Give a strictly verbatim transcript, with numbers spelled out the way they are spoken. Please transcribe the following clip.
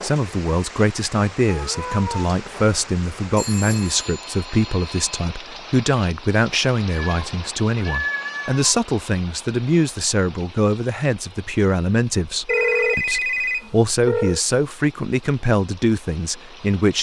Some of the world's greatest ideas have come to light first in the forgotten manuscripts of people of this type who died without showing their writings to anyone. And the subtle things that amuse the cerebral go over the heads of the pure alimentives. Also, he is so frequently compelled to do things in which